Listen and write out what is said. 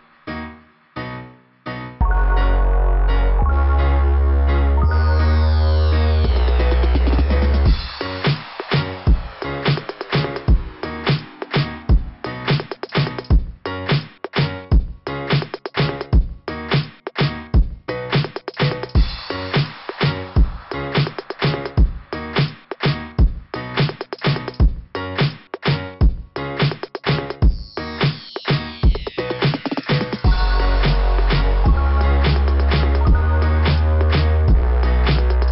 (no speech)